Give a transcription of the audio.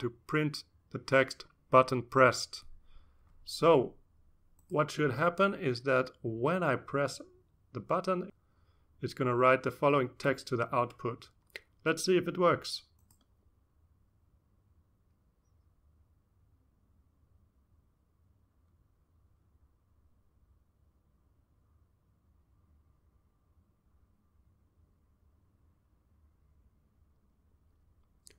to print the text button pressed. So what should happen is that when I press the button, it's going to write the following text to the output. Let's see if it works.